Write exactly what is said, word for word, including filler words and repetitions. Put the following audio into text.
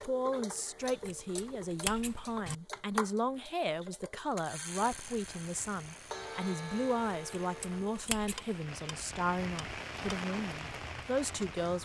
Tall and straight was he as a young pine, and his long hair was the colour of ripe wheat in the sun, and his blue eyes were like the Northland heavens on a starry night. Could have known them. Those two girls